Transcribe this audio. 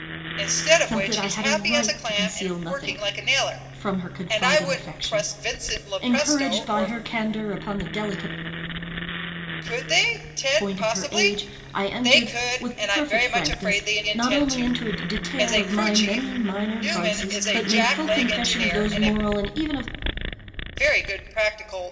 Instead of which, he's happy as a clam and working like a nailer. From her and I wouldn't trust Vincent Lopresto. Encouraged by her candor upon the delicate... Could they, Ted? Possibly? They could, and I'm very much afraid they intend to. As a crew chief, Newman is a jack-leg engineer and a very good practical